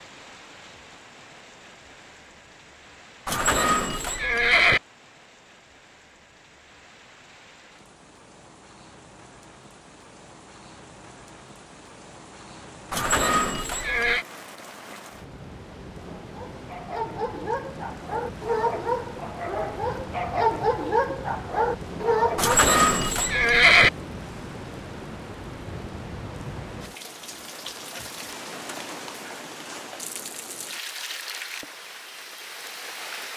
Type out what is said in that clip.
(no speech)